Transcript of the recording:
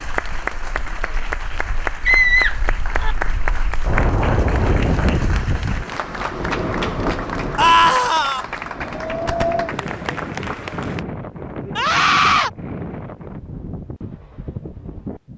Ah! Ah!